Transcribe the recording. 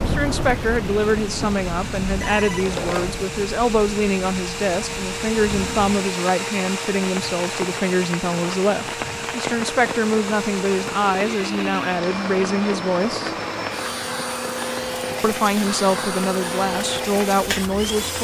Mr. Inspector had delivered his summing up and had added these words with his elbows leaning on his desk and the fingers and thumb of his right hand fitting themselves to the fingers and thumb of his left. Mr. Inspector moved nothing but his eyes as he now added, raising his voice. Fortifying himself with another glass, strolled out with a noiseless